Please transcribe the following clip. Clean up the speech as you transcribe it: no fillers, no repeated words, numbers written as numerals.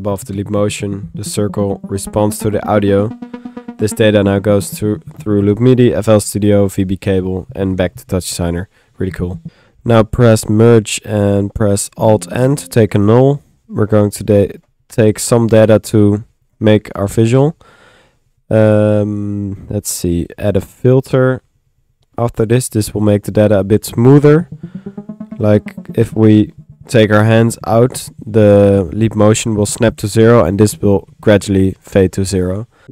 Above the leap motion, the circle responds to the audio. This data now goes through Loop MIDI, FL Studio, VB cable, and back to Touch Designer. Really cool. Now press Merge and press Alt-N to take a null. We're going to take some data to make our visual. Let's see, add a filter. After this will make the data a bit smoother. Like if we take our hands out, the leap motion will snap to 0 and this will gradually fade to 0.